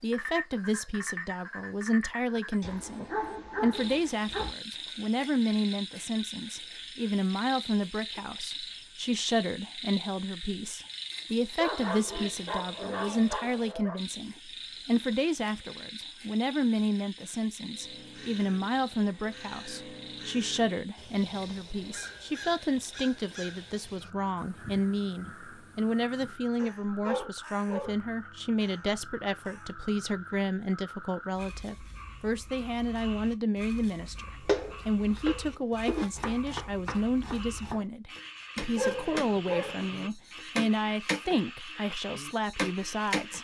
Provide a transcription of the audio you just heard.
The effect of this piece of doggerel was entirely convincing, and for days afterwards, whenever Minnie meant The Simpsons, even a mile from the brick house, she shuddered and held her peace. The effect of this piece of doggerel was entirely convincing, and for days afterwards, whenever Minnie meant The Simpsons, even a mile from the brick house, she shuddered and held her peace. She felt instinctively that this was wrong and mean, and whenever the feeling of remorse was strong within her, she made a desperate effort to please her grim and difficult relative. First they had it I wanted to marry the minister, and when he took a wife in Standish, I was known to be disappointed. A piece of coral away from you, and I think I shall slap you besides.